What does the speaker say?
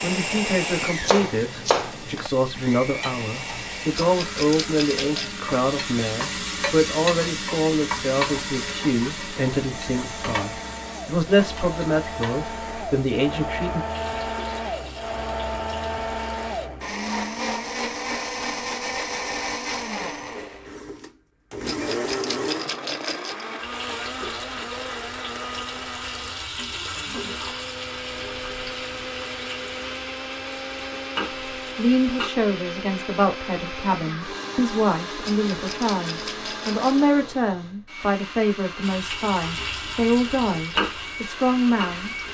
When the details were completed, exhausted another hour, the door was opened and the ancient crowd of men, who had already formed itself into a queue, entered the same spot. It was less problematical than the ancient Cretan. Leaned his shoulders against the bulkhead of the cabin, his wife and the little child, and on their return, by the favour of the Most High, they all died, the strong man